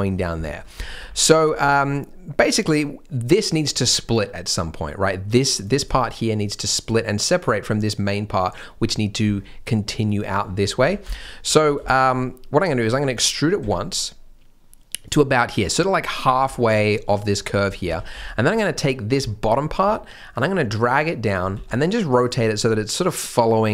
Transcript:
down there. So basically this needs to split at some point, right? This part here needs to split and separate from this main part, which need to continue out this way. So what I'm gonna do is I'm gonna extrude it once to about here, sort of like halfway of this curve here. And then I'm gonna take this bottom part and I'm gonna drag it down and then just rotate it so that it's sort of following